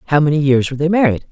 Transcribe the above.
How many years were they married?